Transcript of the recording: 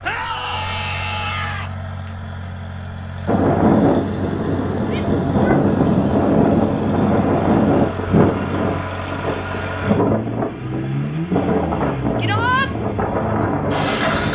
Get off!